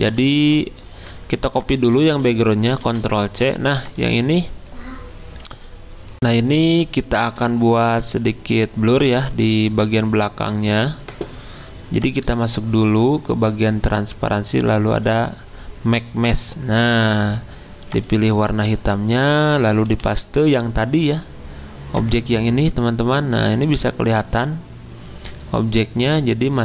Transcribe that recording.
Jadi kita copy dulu yang backgroundnya, Ctrl C. Nah yang ini, nah ini kita akan buat sedikit blur ya di bagian belakangnya. Jadi kita masuk dulu ke bagian transparansi, lalu ada make mesh. Nah dipilih warna hitamnya, lalu dipaste yang tadi ya, objek yang ini teman-teman. Nah ini bisa kelihatan objeknya, jadi